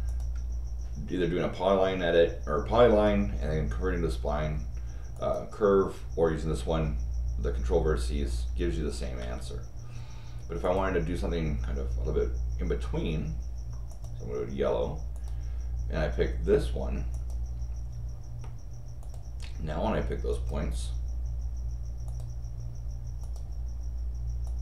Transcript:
either doing a polyline edit or polyline and then converting the spline curve, or using this one, the control vertices, gives you the same answer. But if I wanted to do something kind of a little bit in between, so I'm going to go to yellow, and I pick this one. Now when I pick those points,